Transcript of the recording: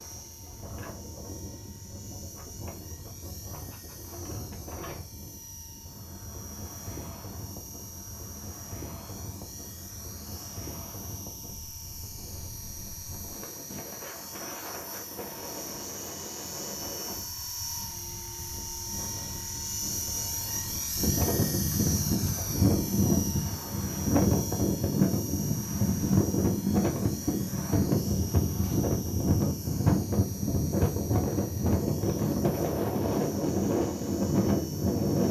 (no speech)